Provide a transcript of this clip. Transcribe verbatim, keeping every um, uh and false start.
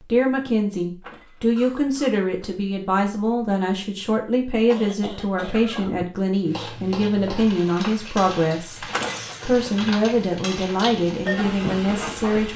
Dear Mackenzie, do you consider it to be advisable that I should shortly pay a visit to our patient at Gleneesh and give an opinion on his progress? Person who evidently delighted in giving unnecessary